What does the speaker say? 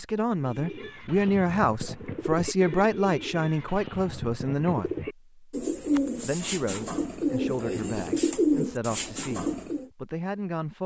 Get on, Mother. We are near a house, for I see a bright light shining quite close to us in the north." Then she rose and shouldered her bag, and set off to see. But they hadn't gone far